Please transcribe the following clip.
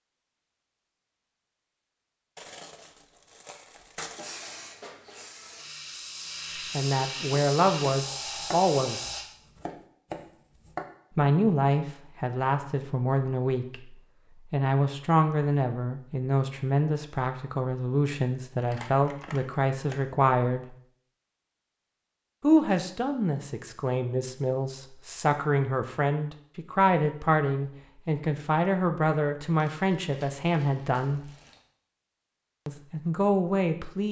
and not where love was, always. My new life had lasted for more than a week, and I was stronger than ever in those tremendous practical resolutions that I felt the crisis required. "Who has done this?" exclaimed Miss Mills, succoring her friend. She cried at parting, and confided her brother to my friendship as Ham had done. "And go away, please.